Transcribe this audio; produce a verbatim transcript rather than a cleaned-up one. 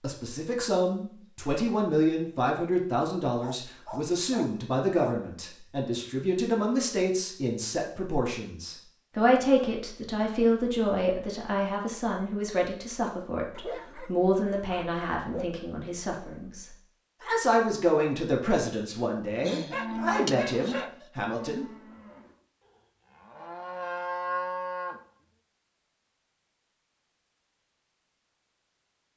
A specific sum, twenty-one million five hundred thousand dollars, was assumed by the government and distributed among the states in set proportions. Though I take it that I feel the joy that I have a son who is ready to suffer for it, more than the pain I have in thinking on his sufferings. As I was going to the president's one day, I met him, Hamilton.